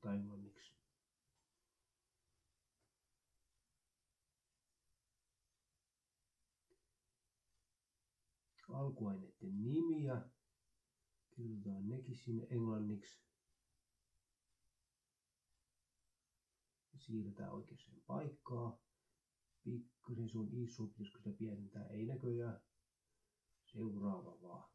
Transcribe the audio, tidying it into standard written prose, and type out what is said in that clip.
Dynamics. Alkuaineiden nimiä. Kirjoitetaan nekin sinne englanniksi. Ja siirretään oikeaan paikkaan. Pikkusen se on iso, pitäisikö sitä pienentää? Ei näköjään. Seuraava vaan.